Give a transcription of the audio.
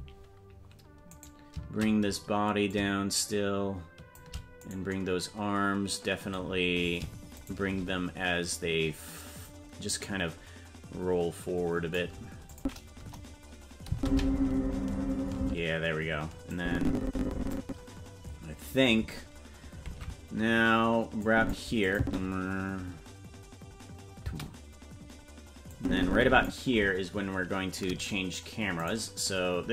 Bring this body down still, and bring those arms, definitely bring them as they just kind of roll forward a bit. Yeah, there we go. And then I think now right here, and then right about here is when we're going to change cameras. So